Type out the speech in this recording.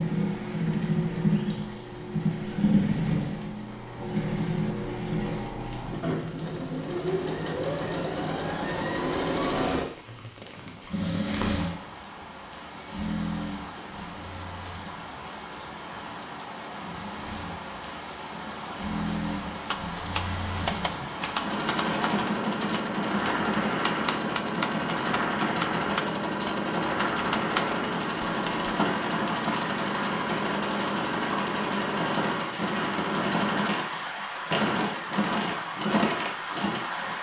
(no speech)